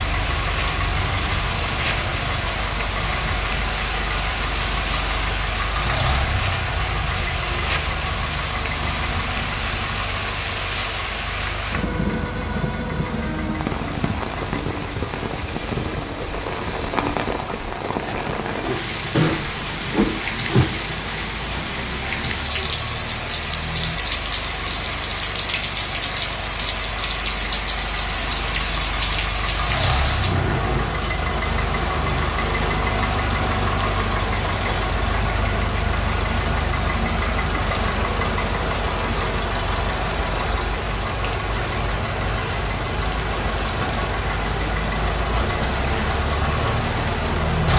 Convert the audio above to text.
(no speech)